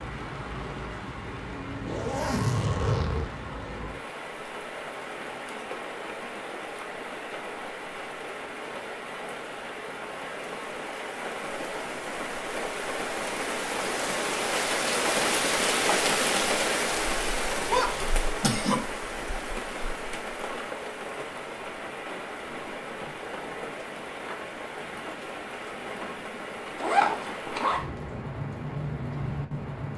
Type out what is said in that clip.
(no speech)